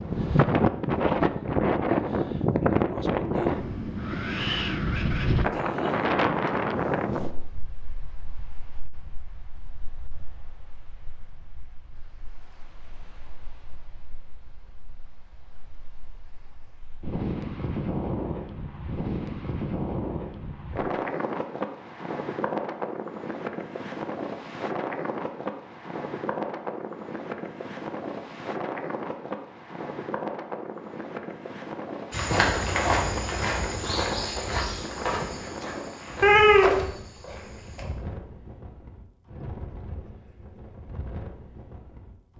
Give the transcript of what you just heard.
Non so, quindi